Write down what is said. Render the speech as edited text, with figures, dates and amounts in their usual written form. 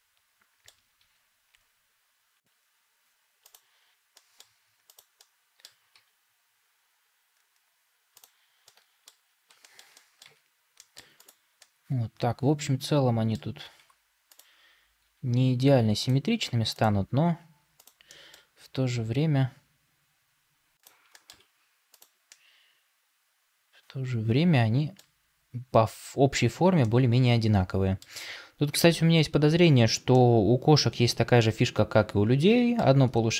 Вот так. В общем, в целом они тут не идеально симметричными станут, но в то же время они по общей форме более-менее одинаковые. Тут, кстати, у меня есть подозрение, что у кошек есть такая же фишка, как и у людей. Одно полушарие